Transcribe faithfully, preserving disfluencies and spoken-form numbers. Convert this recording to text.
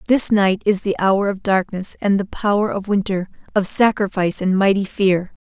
This night is the hour of darkness and the power of winter, of sacrifice and mighty fear.